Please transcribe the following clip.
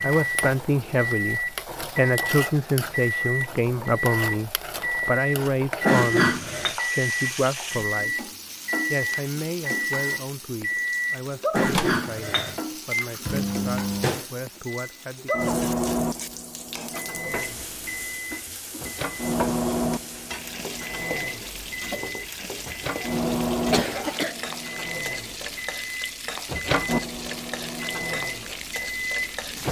I was panting heavily, and a choking sensation came upon me, but I raced on, since it was for life. Yes, I may as well own to it. I was very excited, but my first thought was to what had become.